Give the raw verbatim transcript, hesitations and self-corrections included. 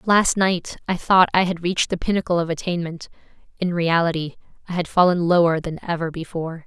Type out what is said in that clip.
Last night, I thought I had reached the pinnacle of attainment. In reality, I had fallen lower than ever before.